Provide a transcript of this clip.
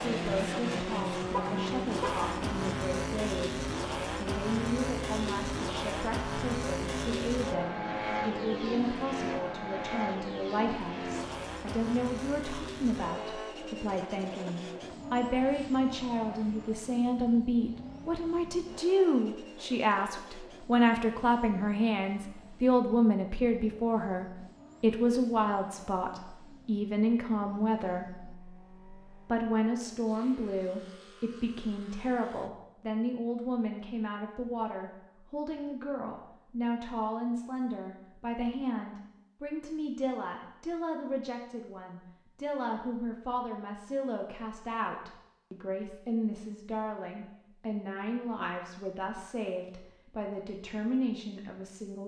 It will be impossible to return to the lighthouse. I don't know what you are talking about, replied Benjamin. I buried my child under the sand on the beach. What am I to do? She asked, when after clapping her hands, the old woman appeared before her. It was a wild spot, even in calm weather. But when a storm blew, it became terrible. Then the old woman came out of the water, holding the girl, now tall and slender, by the hand. Bring to me Dilla, Dilla the rejected one, Dilla whom her father Masilo cast out. Grace and Mrs. Darling, and 9 lives were thus saved by the determination of a single